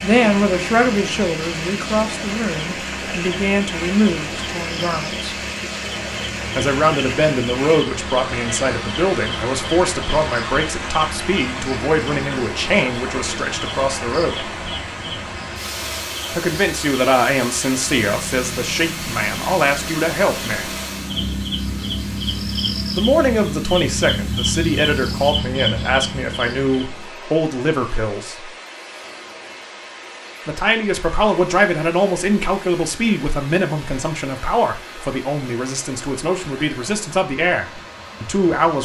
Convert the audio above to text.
Then, with a shrug of his shoulders, we crossed the room and began to remove his torn garments. As I rounded a bend in the road which brought me in sight of the building, I was forced to put on my brakes at top speed to avoid running into a chain which was stretched across the road. To convince you that I am sincere, says the sheep man, I'll ask you to help me. The morning of the 22nd, the city editor called me in and asked me if I knew old liver pills. The tiniest propeller would drive it at an almost incalculable speed with a minimum consumption of power, for the only resistance to its motion would be the resistance of the air. In 2 hours